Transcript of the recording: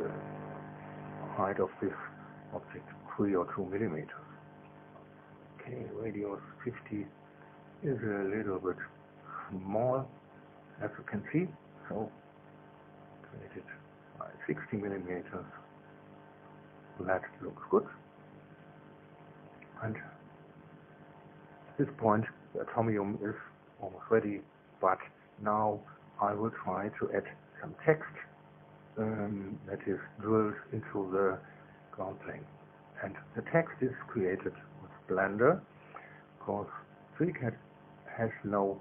height of this object 3 or 2 millimeters. Okay, radius 50 is a little bit small, as you can see, so created by 60 millimeters. That looks good. And at this point the atomium is almost ready, but now I will try to add some text that is drilled into the ground plane. And the text is created with Blender, because FreeCAD has no